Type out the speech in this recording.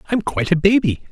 I'm quite a baby.